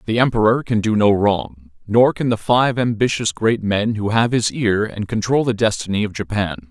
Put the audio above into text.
The emperor can do no wrong, nor can the 5 ambitious great men who have his ear and control the destiny of Japan.